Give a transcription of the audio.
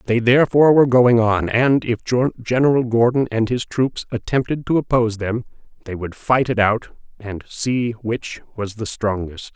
They therefore were going on, and if General Gordon and his troops attempted to oppose them, they would fight it out and see which was the strongest.